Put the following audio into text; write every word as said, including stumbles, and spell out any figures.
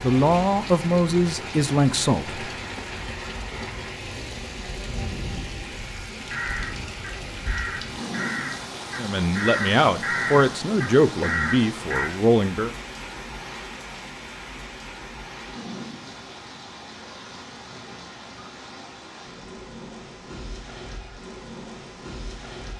The law of Moses is like salt. Come and let me out, or it's no joke lugging beef or rolling dirt.